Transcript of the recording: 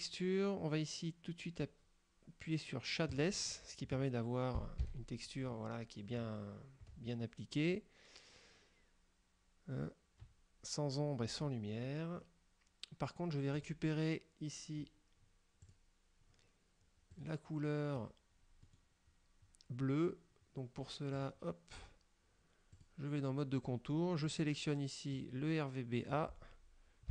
texture, on va ici tout de suite appuyer sur Shadless, ce qui permet d'avoir une texture voilà, qui est bien appliquée, sans ombre et sans lumière. Par contre, je vais récupérer ici la couleur bleue. Donc pour cela, hop, je vais dans mode de contour, je sélectionne ici le RVBA.